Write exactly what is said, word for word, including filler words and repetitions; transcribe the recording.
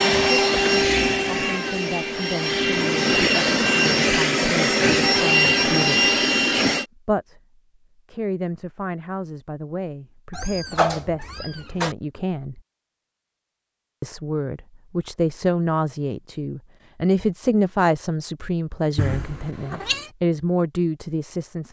This often conduct convention with the official timestamp for the client's visit, but carry them to fine houses by the way. Prepare for them the best entertainment you can. This word, which they so nauseate to, and if it signifies some supreme pleasure and contentment, it is more due to the assistance